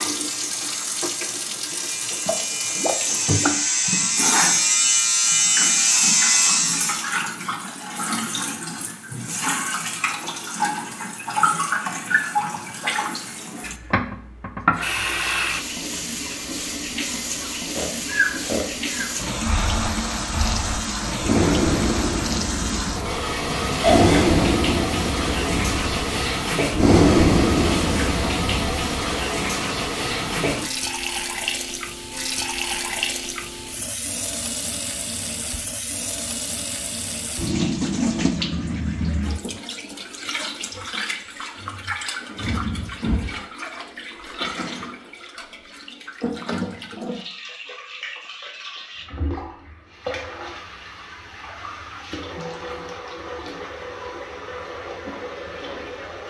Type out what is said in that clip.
(no speech)